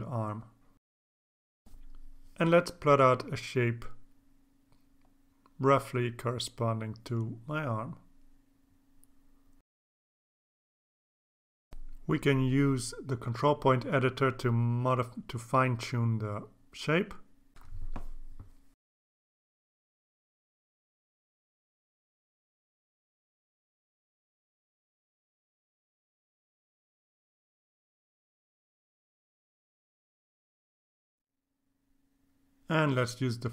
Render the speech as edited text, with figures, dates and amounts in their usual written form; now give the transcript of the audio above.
the arm. And let's plot out a shape roughly corresponding to my arm. We can use the control point editor to fine-tune the shape. And let's use the